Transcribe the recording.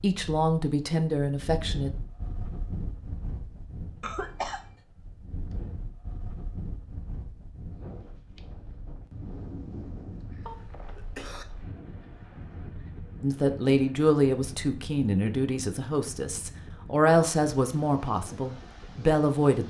Each longed to be tender and affectionate. That Lady Julia was too keen in her duties as a hostess, or else, as was more possible, Belle avoided